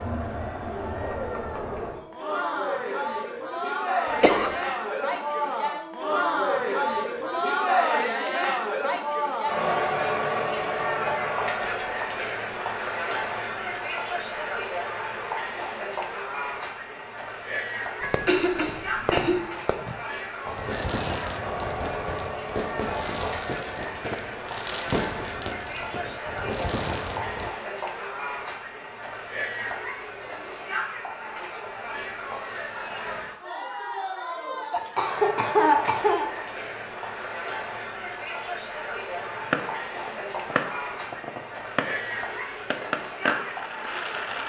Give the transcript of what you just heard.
(no speech)